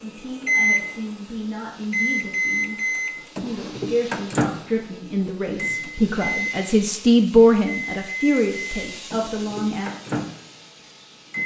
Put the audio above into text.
The team I have seen be not indeed defeated. You will scarcely outstrip me in the race, he cried, as his steed bore him at a furious pace up the long alley.